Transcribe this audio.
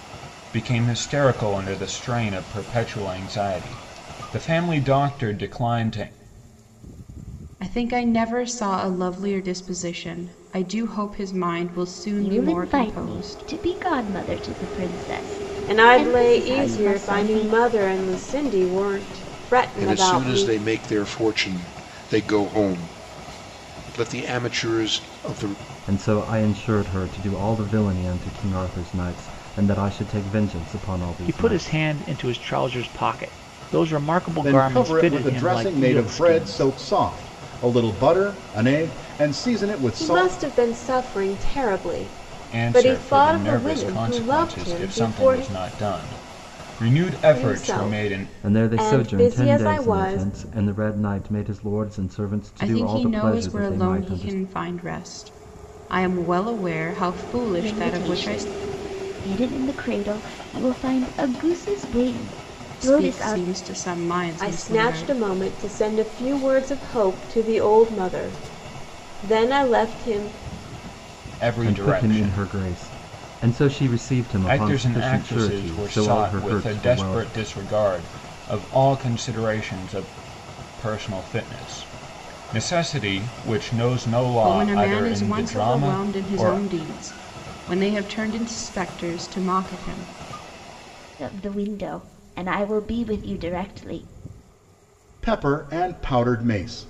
became hysterical under the strain of perpetual anxiety. The family doctor declined to... I think I never saw a lovelier disposition. I do hope his mind will soon be more composed. To be godmother to the princess. And I'd lay easier if I knew Mother and Lucindy weren't fretting about me. And as soon as they make their fortune, they go home. Let the amateurs of the... And so I insured her to do all the villainy unto King Arthur's knights, and that I should take vengeance upon all these He put his hand into his trousers pocket. Those remarkable garments fitted him like dressing made of bread soaked soft, a little butter, an egg, and season it with salt. He must have been suffering terribly. But he thought of the women who loved him if something was not done. Renewed efforts were made in... And there they sojourned 10 days in the tents, and the Red Knight made his lords and servants to do all the pleasures that they might understand. I think he knows where alone he can find rest. I am well aware how foolish that of which I... Hidden in the cradle, you will find a goose's wing. Speak seems to some minds. I snatched a moment to send a few words of hope to the old mother. Then I left him every direction. Put him in her grace. And so she received him upon sufficient surety, were so all her hurts with a desperate disregard of all considerations of personal fitness. Necessity, which knows no law either in the drama in his own deeds, when they have turned into specters to mock at him. Of the window, and I will be with you directly. Pepper and powdered mace.